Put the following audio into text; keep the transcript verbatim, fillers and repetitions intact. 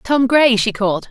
Tom Gray, she called.